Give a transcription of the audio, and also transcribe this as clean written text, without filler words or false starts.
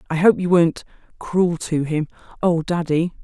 I hope you weren't cruel to him. Oh, Daddy,